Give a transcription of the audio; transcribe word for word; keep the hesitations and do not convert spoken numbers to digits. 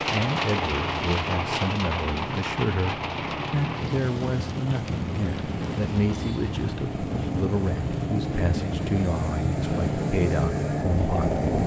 and Edward, with that sentimentally, assured her that there was nothing here that Maisie was just a little rat whose passage to Nauheim was quite paid out wholeheartedly.